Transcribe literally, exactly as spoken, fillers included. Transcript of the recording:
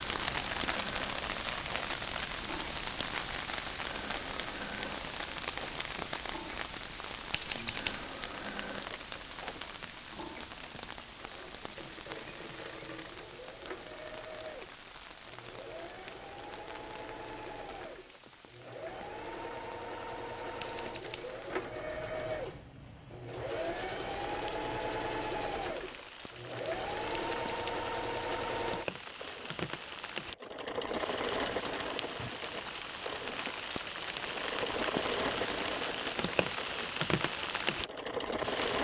(no speech)